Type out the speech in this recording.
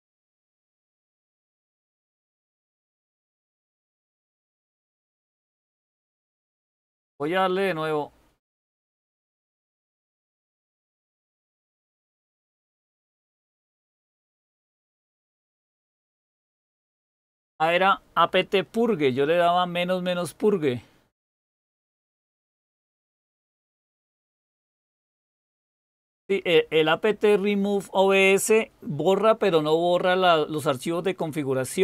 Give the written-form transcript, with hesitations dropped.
Voy a darle de nuevo. Era apt purge, yo le daba menos purge. Sí, el apt remove OBS borra, pero no borra los archivos de configuración.